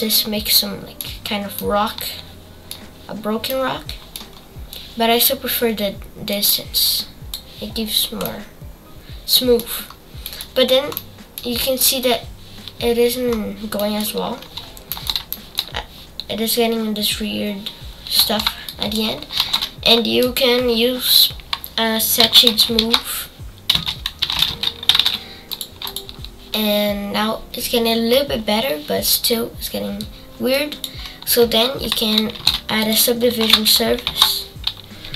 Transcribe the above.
Just make some like kind of rock, a broken rock. But I still prefer this since it gives more smooth. But then you can see that it isn't going as well. It is getting this weird stuff at the end. And you can use set shade smooth. And now it's getting a little bit better, but still it's getting weird. So then you can add a subdivision surface